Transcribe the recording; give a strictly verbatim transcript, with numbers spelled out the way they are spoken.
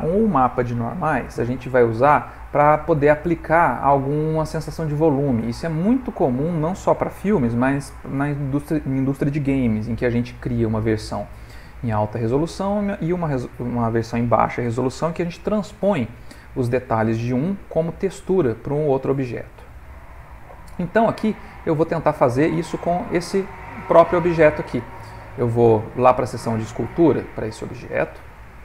O mapa de normais a gente vai usar para poder aplicar alguma sensação de volume. Isso é muito comum não só para filmes, mas na indústria, na indústria de games, em que a gente cria uma versão em alta resolução e uma, uma versão em baixa resolução, que a gente transpõe os detalhes de um como textura para um outro objeto. Então aqui eu vou tentar fazer isso com esse próprio objeto aqui. Eu vou lá para a seção de escultura, para esse objeto,